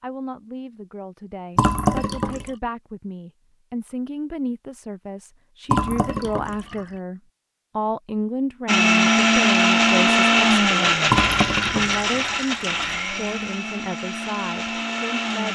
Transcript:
I will not leave the girl today, but will take her back with me." And sinking beneath the surface, she drew the girl after her. All England rang with the fame of Grace's exploit, and letters and gifts poured in from every side.